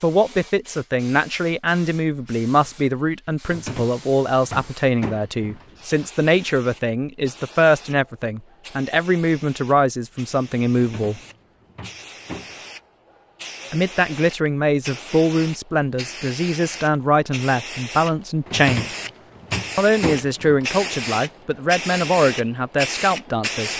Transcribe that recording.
For what befits a thing naturally and immovably must be the root and principle of all else appertaining thereto, since the nature of a thing is the first in everything, and every movement arises from something immovable. Amid that glittering maze of ballroom splendours, diseases stand right and left, and balance and change. Not only is this true in cultured life, but the Red Men of Oregon have their scalp dancers,